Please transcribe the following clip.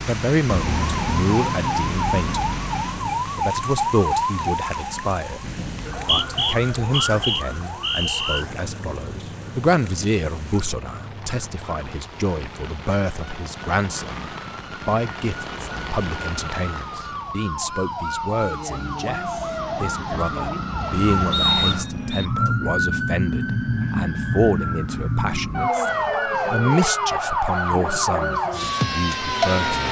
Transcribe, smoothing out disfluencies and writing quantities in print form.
That very moment, Noor ad-Deen fainted, so that it was thought he would have expired. But he came to himself again and spoke as follows. The Grand Vizier of Bussorah testified his joy for the birth of his grandson by gifts and public entertainments. Dean spoke these words in jest. His brother, being of a hasty temper, was offended, and falling into a passion, said, "A mischief upon your son! You prefer to